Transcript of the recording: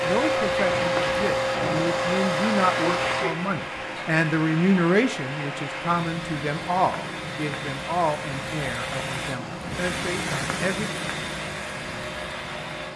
No profession exists in which men do not work for money, and the remuneration which is common to them all gives them all an air of resentment. Every